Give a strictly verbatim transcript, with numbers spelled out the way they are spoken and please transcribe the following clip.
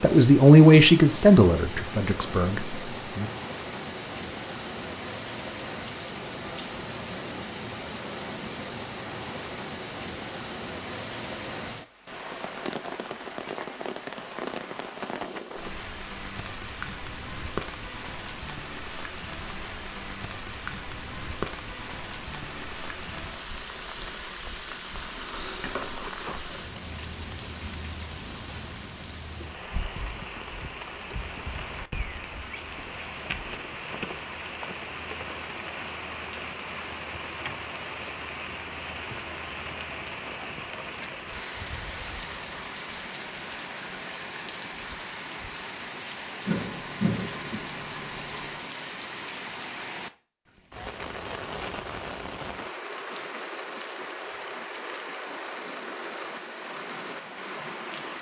That was the only way she could send a letter to Fredericksburg.